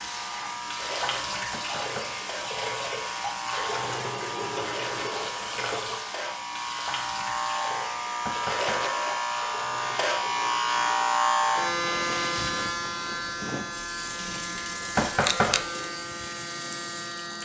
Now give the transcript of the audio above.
(no speech)